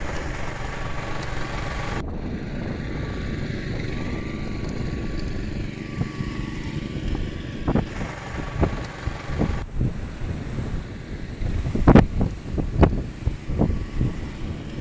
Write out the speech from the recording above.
(no speech)